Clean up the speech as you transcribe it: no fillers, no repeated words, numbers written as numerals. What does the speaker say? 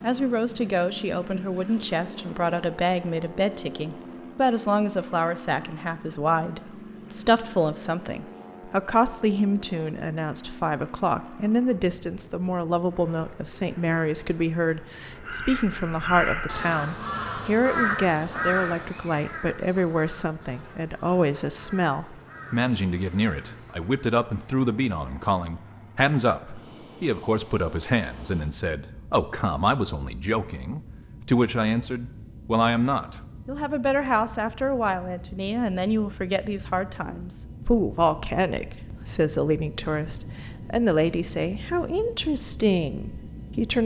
As we rose to go, she opened her wooden chest and brought out a bag made of bed ticking, about as long as a flour sack and half as wide, stuffed full of something. A costly hymn tune announced 5 o'clock, and in the distance the more lovable note of St. Mary's could be heard, speaking from the heart of the town. Here it was gas, there electric light, but everywhere something, and always a smell. Managing to get near it, I whipped it up and threw the beat on him, calling, "Hands up!" He of course put up his hands, and then said, "Oh, come, I was only joking." To which I answered, "Well, I am not." "You'll have a better house after a while, Ántonia, and then you will forget these hard times." "Pooh, volcanic," says the leading tourist. And the ladies say, "How interesting!" He turned